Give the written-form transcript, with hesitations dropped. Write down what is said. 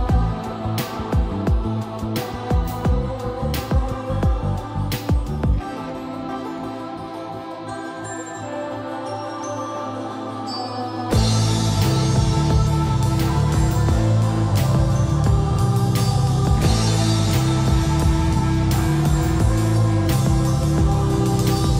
(no speech)